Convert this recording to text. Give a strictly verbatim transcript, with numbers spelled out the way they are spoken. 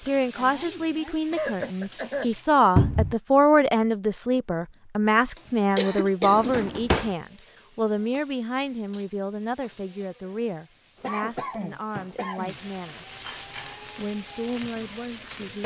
Peering cautiously between the curtains, he saw, at the forward end of the sleeper, a masked man with a revolver in each hand, while the mirror behind him revealed another figure at the rear, masked and armed in like manner. When Stormlight wakes, his